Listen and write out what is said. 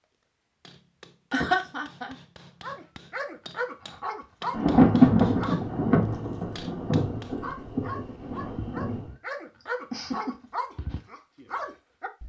(no speech)